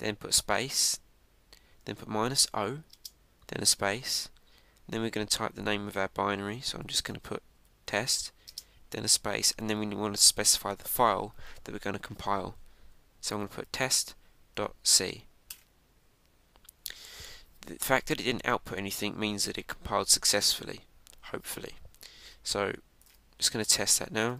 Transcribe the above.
then put a space, then put -O, then a space, and then we're going to type the name of our binary, so I'm just going to put test, then a space, and then we want to specify the file that we're going to compile. So I'm going to put test.c. The fact that it didn't output anything means that it compiled successfully, hopefully. So I'm just going to test that now.